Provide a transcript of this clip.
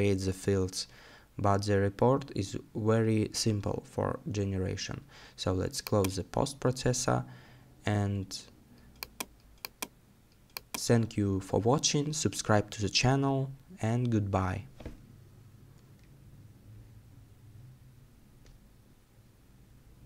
create the fields, but the report is very simple for generation. So let's close the post processor, and thank you for watching. Subscribe to the channel, and goodbye.